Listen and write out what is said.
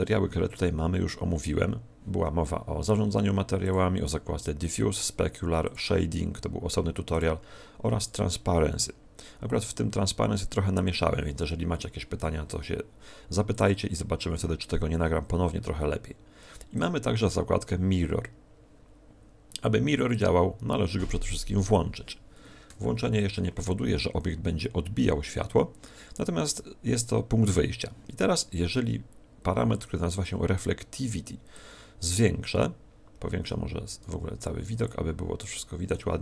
Materiały, które tutaj mamy, już omówiłem. Była mowa o zarządzaniu materiałami, o zakładce Diffuse, Specular, Shading, to był osobny tutorial, oraz Transparency. Akurat w tym Transparency trochę namieszałem, więc jeżeli macie jakieś pytania, to się zapytajcie i zobaczymy wtedy, czy tego nie nagram ponownie trochę lepiej. I mamy także zakładkę Mirror. Aby Mirror działał, należy go przede wszystkim włączyć. Włączenie jeszcze nie powoduje, że obiekt będzie odbijał światło, natomiast jest to punkt wyjścia. I teraz, jeżeli parametr, który nazywa się Reflectivity, zwiększę, powiększę może w ogóle cały widok, aby było to wszystko widać ładnie.